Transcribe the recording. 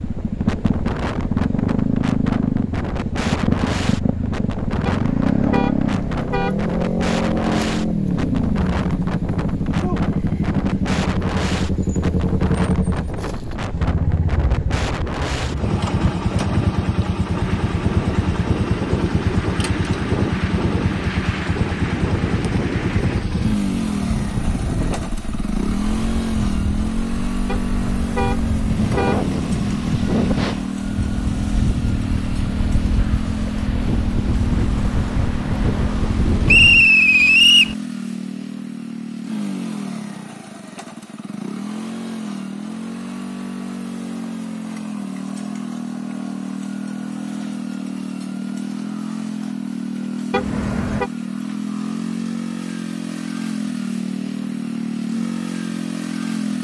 (no speech)